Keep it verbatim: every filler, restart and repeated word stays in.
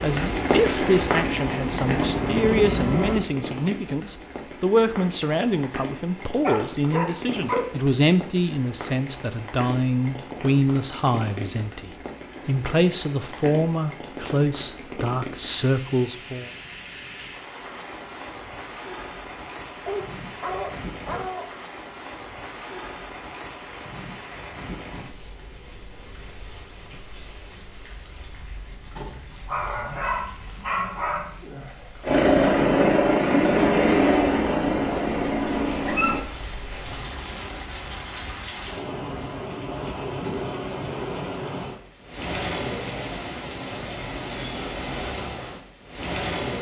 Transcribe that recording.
As if this action had some mysterious and menacing significance, the workmen surrounding the publican paused in indecision. It was empty in the sense that a dying, queenless hive is empty. In place of the former, close, dark circles formed.